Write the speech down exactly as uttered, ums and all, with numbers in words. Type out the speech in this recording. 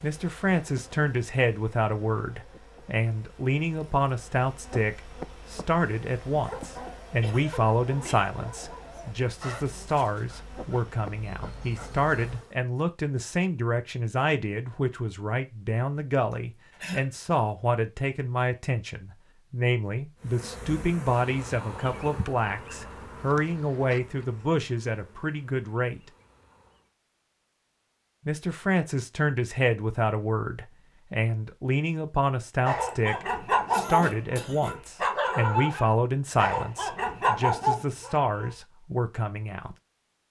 Mister Francis turned his head without a word, and, leaning upon a stout stick, started at once, and we followed in silence, just as the stars were coming out. He started and looked in the same direction as I did, which was right down the gully, and saw what had taken my attention, namely, the stooping bodies of a couple of blacks hurrying away through the bushes at a pretty good rate. Mister Francis turned his head without a word, and, leaning upon a stout stick, started at once, and we followed in silence, just as the stars were coming out.